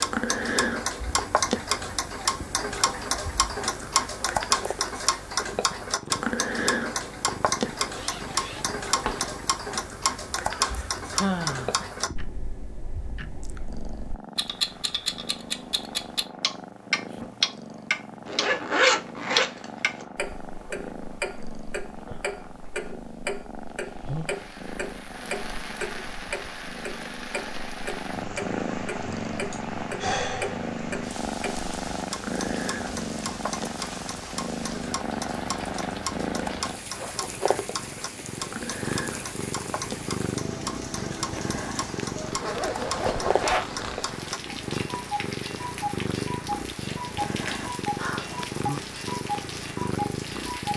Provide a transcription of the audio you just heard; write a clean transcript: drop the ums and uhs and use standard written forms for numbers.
(no speech)